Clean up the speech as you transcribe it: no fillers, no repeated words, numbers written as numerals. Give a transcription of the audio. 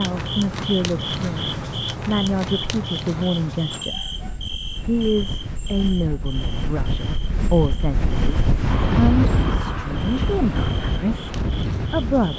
house in a fearless sway, Lanyard repeated the warning gesture. He is a nobleman of Russia, all senses, and strangely enough Irish. A brother